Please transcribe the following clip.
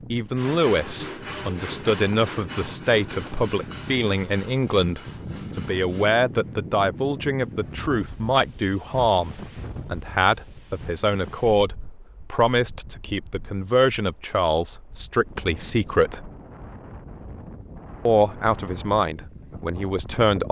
Even Lewis understood enough of the state of public feeling in England to be aware that the divulging of the truth might do harm, and had, of his own accord, promised to keep the conversion of Charles strictly secret. Or out of his mind, when he was turned